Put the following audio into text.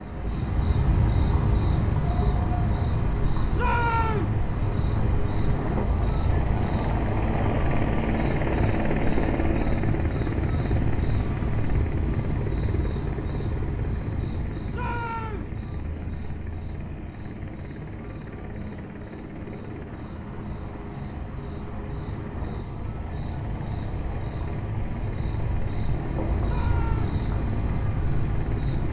(no speech)